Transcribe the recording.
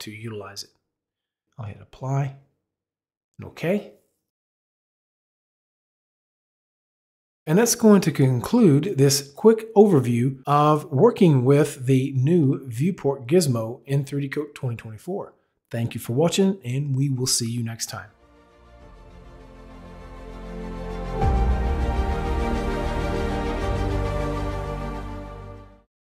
to utilize it. I'll hit apply and OK. And that's going to conclude this quick overview of working with the new Viewport Gizmo in 3D Coat 2024. Thank you for watching, and we will see you next time.